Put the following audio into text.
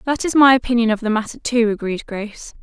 "That is my opinion of the matter too," agreed Grace.